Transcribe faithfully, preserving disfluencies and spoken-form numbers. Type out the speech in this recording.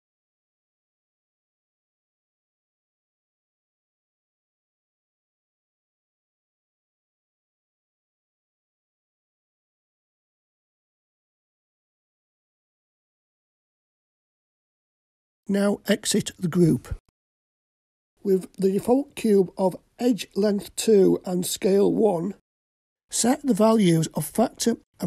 Now exit the group. With the default cube of edge length two and scale one, set the values of factor